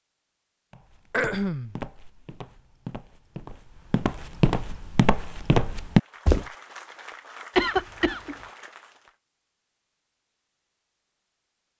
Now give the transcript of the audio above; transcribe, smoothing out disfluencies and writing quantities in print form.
(no speech)